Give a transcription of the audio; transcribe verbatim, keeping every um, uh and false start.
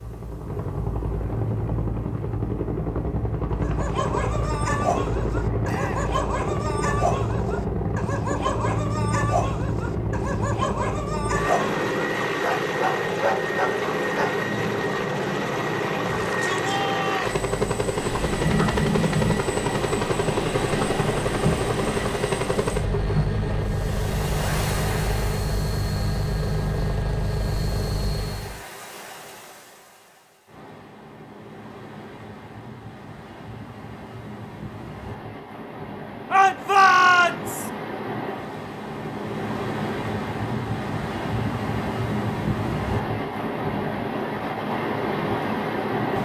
(no speech)